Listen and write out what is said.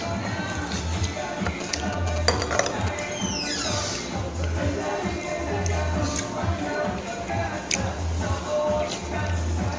(no speech)